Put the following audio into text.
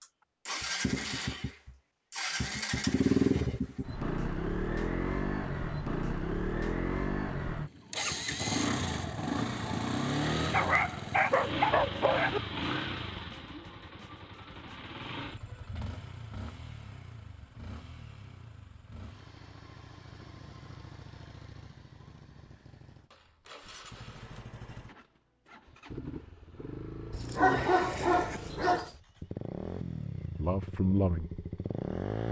Love from Loving.